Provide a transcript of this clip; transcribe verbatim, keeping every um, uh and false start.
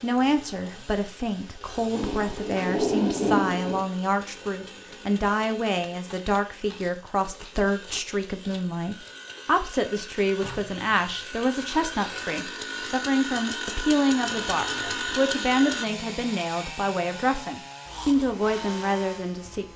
No answer, but a faint, cold breath of air seemed to sigh along the arched roof and die away as the dark figure crossed the third streak of moonlight. Opposite this tree, which was an ash, there was a chestnut tree, suffering from the peeling of the bark, to which a band of zinc had been nailed by way of dressing. It seemed to avoid them rather than to seek